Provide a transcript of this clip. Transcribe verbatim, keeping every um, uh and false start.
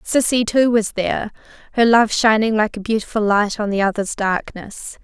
Sissy too was there, her love shining like a beautiful light on the other's darkness.